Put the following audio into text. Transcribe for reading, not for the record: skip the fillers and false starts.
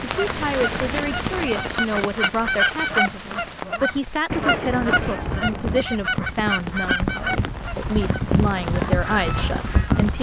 The 2 pirates were very curious to know what had brought their captain to them, but he sat with his head on his hook, in a position of profound melancholy, at least lying with their eyes shut, and